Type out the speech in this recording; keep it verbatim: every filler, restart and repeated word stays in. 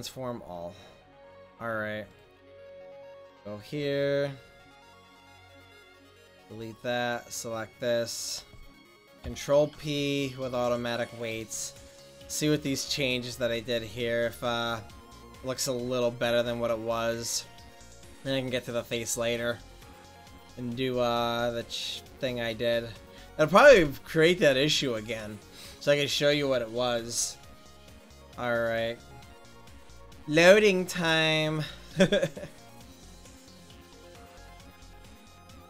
Transform all. Alright. Go here. Delete that. Select this. Control P with automatic weights. See what these changes that I did here, if uh, looks a little better than what it was. Then I can get to the face later and do uh, the ch thing I did. I'll probably create that issue again so I can show you what it was. Alright. Loading time.